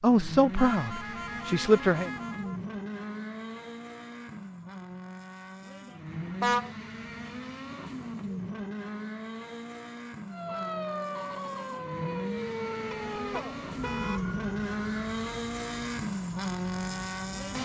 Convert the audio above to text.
Oh, so proud. She slipped her hand.